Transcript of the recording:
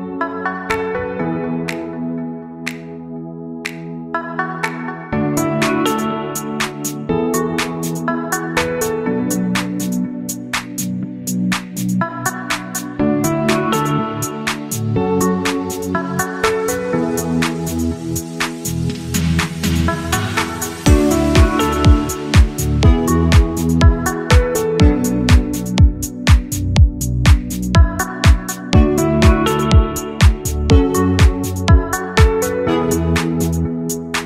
(no speech)